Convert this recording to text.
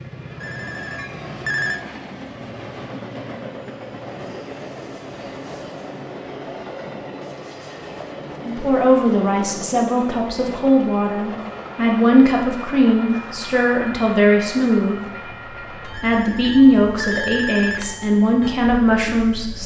Pour over the rice several cups of cold water. Add 1 cup of cream, stir until very smooth. Add the beaten yolks of 8 eggs and 1 can of mushrooms